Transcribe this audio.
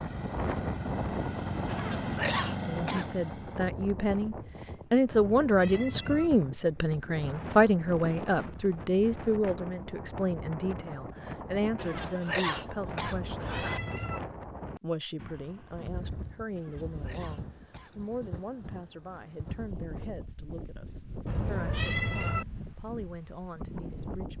He said, "That you, Penny?" "And it's a wonder I didn't scream," said Penny Crane, fighting her way up through dazed bewilderment to explain in detail an answer to Dundee's pelting questions. "Was she pretty?" I asked, hurrying the woman along, for more than one passerby had turned their heads to look at us. Her eyes shut. Polly went on to meet his bridge